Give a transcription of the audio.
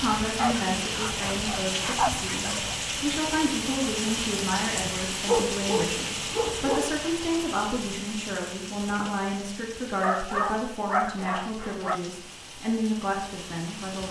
Thomas and Bess at this time goes to Cassidy. We shall find equal reason to admire Edward and to blame Richard. But the circumstance of opposition, surely, will not lie in the strict regard paid by the former to national privileges and the neglect of them by the